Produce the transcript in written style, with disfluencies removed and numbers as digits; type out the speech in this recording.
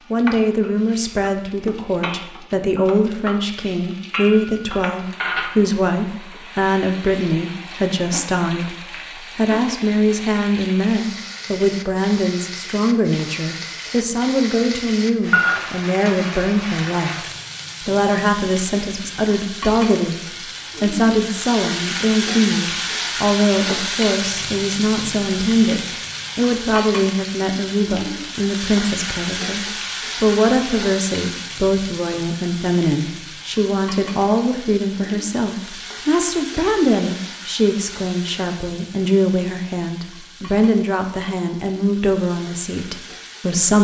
One day the rumor spread through the court that the old French king, Louis XII, whose wife, Anne of Brittany, had just died, had asked Mary's hand in marriage, but with Brandon's stronger nature, his son would go to Meun, and there would burn for life. The latter half of this sentence was uttered doggedly, and sounded sullen and ill-humoured, although, of course, it was not so intended. It would probably have met a rebuff in the princess part of her. For what a perversity, both royal and feminine. She wanted all the freedom for herself. "Master Brandon!" she exclaimed sharply, and drew away her hand. Brandon dropped the hand and moved over on the seat. "For some